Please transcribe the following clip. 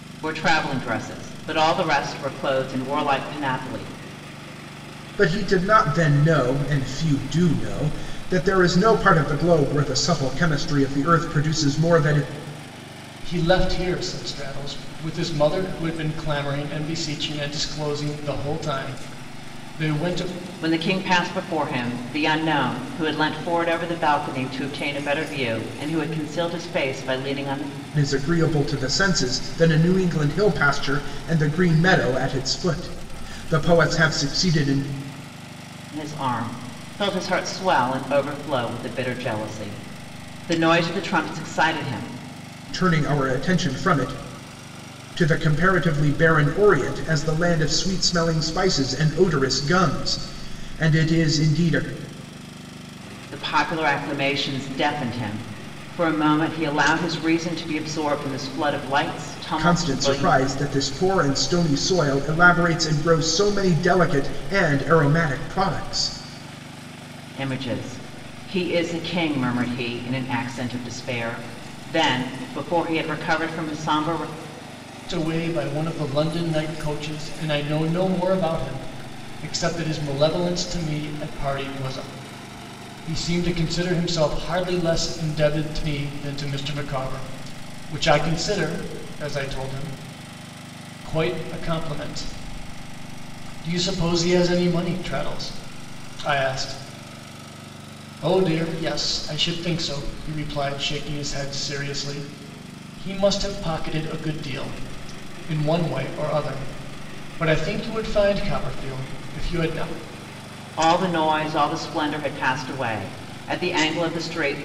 were traveling dresses, but all the rest were clothed in warlike panoply. But he did not then know, and few do know, that there is no part of the globe where the subtle chemistry of the earth produces more than it... He left here, said Stratos, with his mother, who had been clamoring and beseeching and disclosing the whole time. They went to... When the king passed before him, the unknown, who had leant forward over the balcony to obtain a better view, and who had concealed his face by leaning on the... ...is agreeable to the senses than a New England hill pasture and the green meadow at its foot. The poets have succeeded in... His arm felt his heart swell and overflow with a bitter jealousy. The noise of the trumpets excited him. Turning our attention from it to the comparatively barren Orient as the land of sweet-smelling spices and odorous gums. And it is indeed a... The popular acclamations deafened him. For a moment he allowed his reason to be absorbed in this flood of lights, tumults, constant surprise that this poor and stony soil elaborates and grows so many delicate and aromatic products. Images. He is a king, murmured he in an accent of despair. Then, before he had recovered from his somber... away by one of the London night coaches, and I know no more about him, except that his malevolence to me at parting was up. He seemed to consider himself hardly less indebted to me than to Mr. Micawber, which I consider, as I told him, quite a compliment. Do you suppose he has any money, Traddles? I asked. Oh dear, yes, I should think so, he replied, shaking his head seriously. He must have pocketed a good deal, in one way or other. But I think you would find Copperfield, if you had not. All the noise, all the splendor had passed away. At the angle of the street,